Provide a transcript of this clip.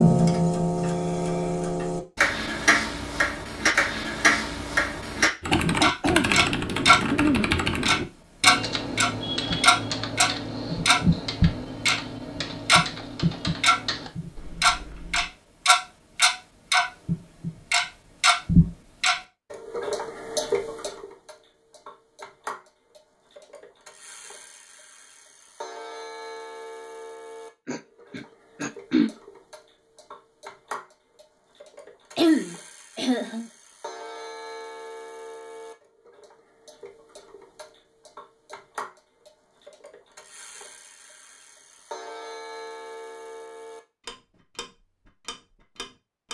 (no speech)